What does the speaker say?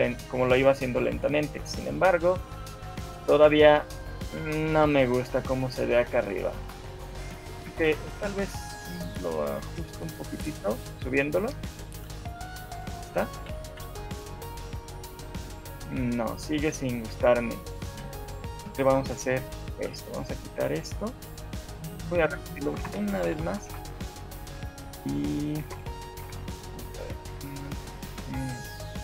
haciendo lentamente. Sin embargo, todavía no me gusta cómo se ve acá arriba. Que tal vez lo ajusto un poquitito, subiéndolo. ¿Está? No, sigue sin gustarme. ¿Qué vamos a hacer? Esto, vamos a quitar esto. Voy a repetirlo una vez más. Y